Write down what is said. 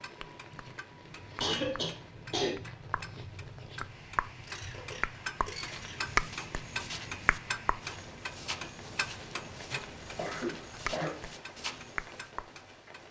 (no speech)